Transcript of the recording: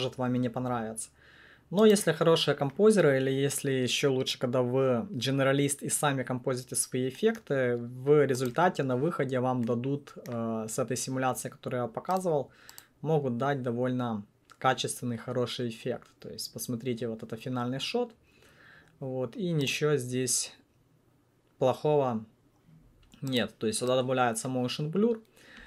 может вам и не понравиться. Но если хорошие композеры, или если еще лучше, когда вы генералист и сами композите свои эффекты, в результате на выходе вам дадут с этой симуляции, которую я показывал, могут дать довольно качественный, хороший эффект. То есть посмотрите, вот это финальный шот. Вот, и ничего здесь плохого нет. То есть сюда добавляется motion blur.